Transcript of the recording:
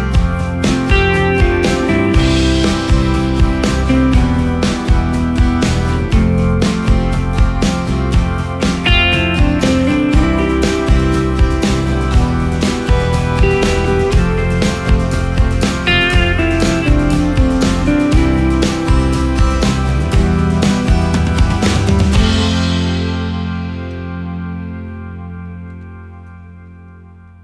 (no speech)